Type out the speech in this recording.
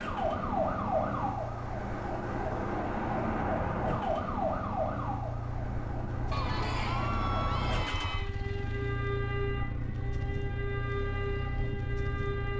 (no speech)